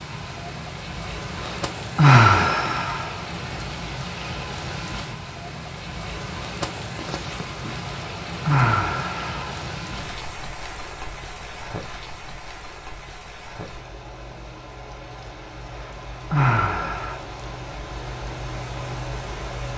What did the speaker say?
(no speech)